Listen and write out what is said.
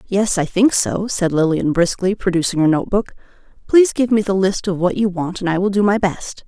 "Yes, I think so," said Lillian briskly, producing her notebook. "Please give me the list of what you want, and I will do my best."